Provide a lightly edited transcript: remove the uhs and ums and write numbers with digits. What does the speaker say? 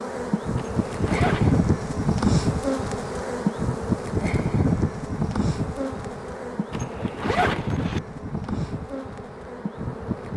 (no speech)